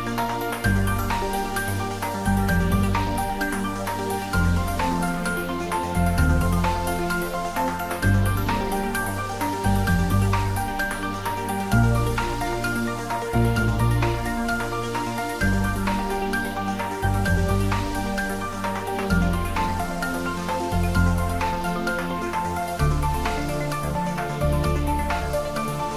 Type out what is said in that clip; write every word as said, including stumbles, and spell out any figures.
(no speech)